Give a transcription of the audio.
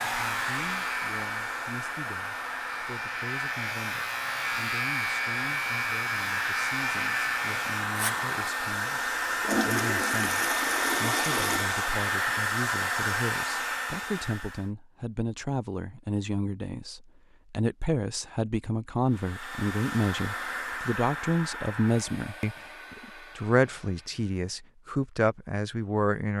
June warm, misty day toward the close of November, and during the strange unraveling of the seasons which in America is termed spring and summer, Mr. Butler departed as usual for the hills. Dr. Templeton had been a traveler in his younger days, and at Paris had become a convert in great measure to the doctrines of Mesmer. Dreadfully tedious, cooped up as we were in